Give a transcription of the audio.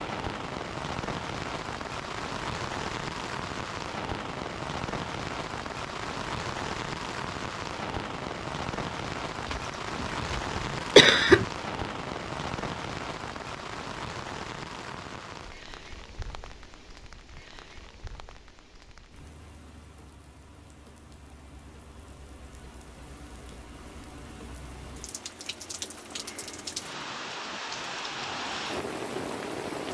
(no speech)